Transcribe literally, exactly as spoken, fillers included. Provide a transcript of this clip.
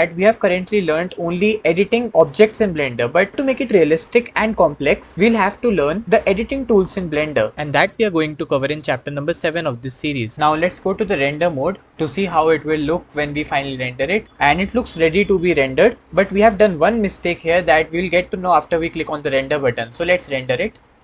We have currently learned only editing objects in Blender, but to make it realistic and complex, we'll have to learn the editing tools in Blender, and that we are going to cover in chapter number seven of this series. Now let's go to the render mode to see how it will look when we finally render it, and it looks ready to be rendered, but we have done one mistake here that we'll get to know after we click on the render button. So let's render it.